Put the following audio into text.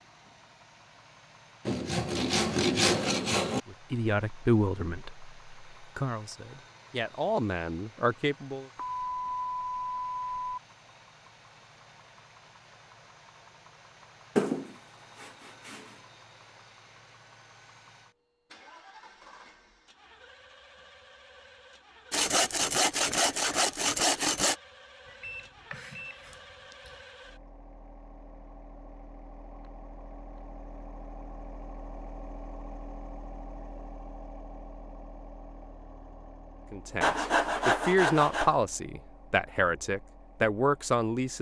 with idiotic bewilderment. Carl said, "Yet all men are capable of..." Content. It fears not policy, that heretic, that works on leases